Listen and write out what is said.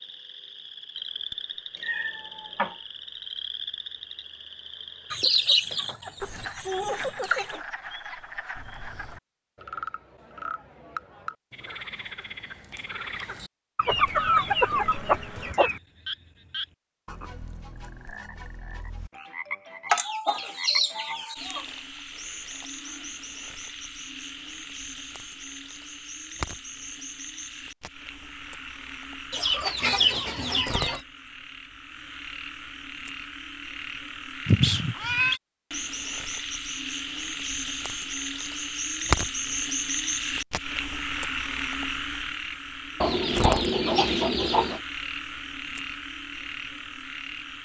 (no speech)